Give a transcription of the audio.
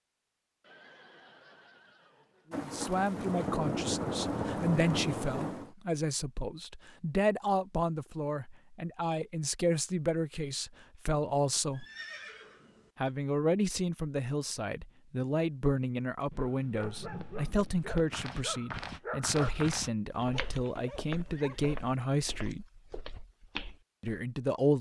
Swam through my consciousness, and then she fell, as I supposed, dead upon the floor, and I, in scarcely better case, fell also. Having already seen from the hillside the light burning in our upper windows, I felt encouraged to proceed, and so hastened on till I came to the gate on High Street, into the old